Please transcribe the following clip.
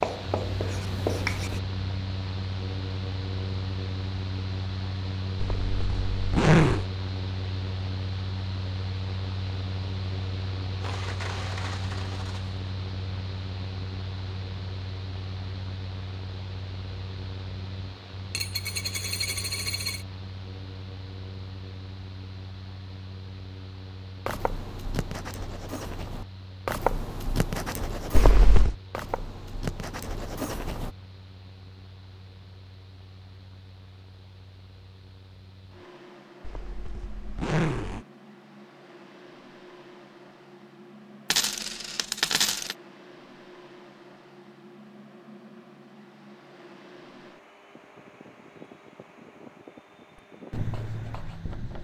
(no speech)